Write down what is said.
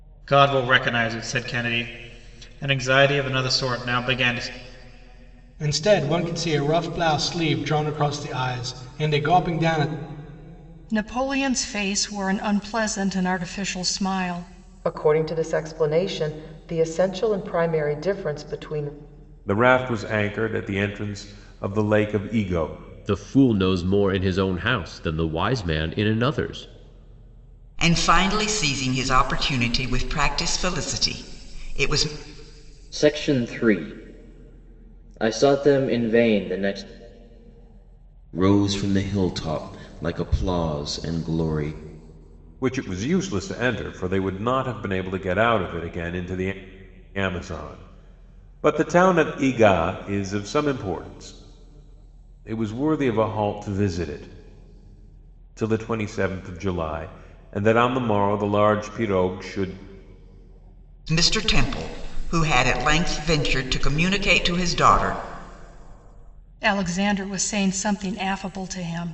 "God will recognize it," said Kennedy. An anxiety of another sort now began to... Instead, one could see a rough blouse sleeve drawn across the eyes, and a gulping down... Napoleon's face wore an unpleasant and artificial smile. According to this explanation, the essential and primary difference between... The raft was anchored at the entrance of the Lake of Ego. The fool knows more in his own house than the wise man in another's. And finally seizing his opportunity with practiced felicity, it was... Section 3. I sought them in vain the next... Rose from the hilltop like applause and glory. Which it was useless to enter, for they would not have been able to get out of it again into the Amazon. But the town of Iga is of some importance. It was worthy of a halt to visit it, till the 27th of July, and that on the morrow the large pirogue should... Mr. Temple, who had at length ventured to communicate to his daughter... Alexander was saying something affable to him.